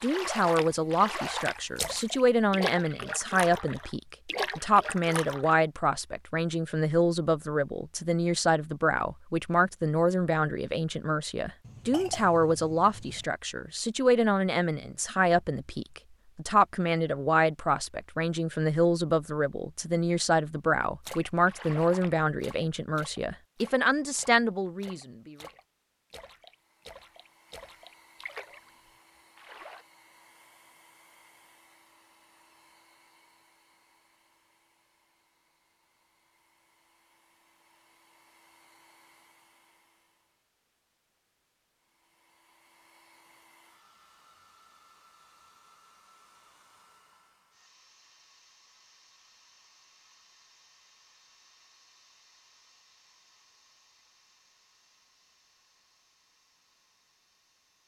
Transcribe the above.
Doom Tower was a lofty structure, situated on an eminence high up in the peak. The top commanded a wide prospect ranging from the hills above the Ribble to the near side of the Brow, which marked the northern boundary of ancient Mercia. Doom Tower was a lofty structure, situated on an eminence high up in the peak. The top commanded a wide prospect ranging from the hills above the Ribble to the near side of the Brow, which marked the northern boundary of ancient Mercia. If an understandable reason be